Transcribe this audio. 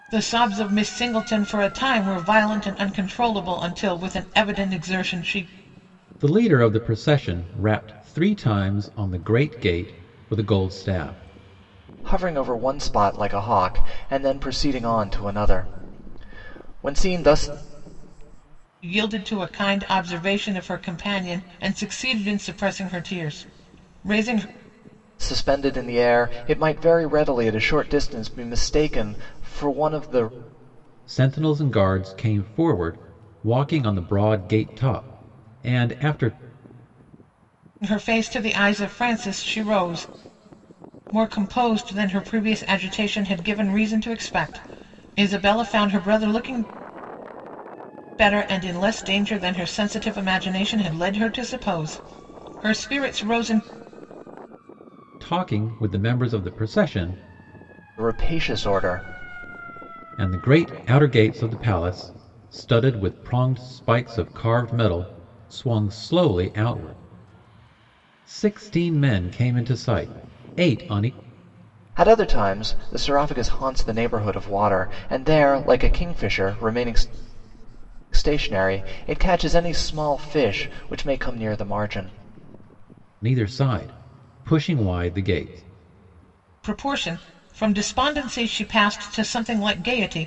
The sobs of Miss Singleton for a time were violent and uncontrollable, until, with an evident exertion, The leader of the procession rapped 3 times on the great gate with a gold staff, hovering over one spot like a hawk, and then proceeding on to another. When seen thus, yielded to a kind observation of her companion, and succeeded in suppressing her tears. Raising her suspended in the air, it might very readily at a short distance be mistaken for one of the sentinels and guards came forward, walking on the broad gate top, and after her face to the eyes of Frances, she rose, more composed than her previous agitation had given reason to expect. Isabella found her brother looking better and in less danger than her sensitive imagination had led her to suppose. Her spirits rose in talking with the members of the procession, the rapacious order, and the great outer gates of the palace, studded with pronged spikes of carved metal, swung slowly outward. 16 men came into sight, 8 on each. At other times the Saurophagus haunts the neighborhood of water, and there, like a kingfisher, remaining stationary, it catches any small fish which may come near the margin. On either side, pushing wide the gates. Proportion. From despondency she passed to something like gaiety.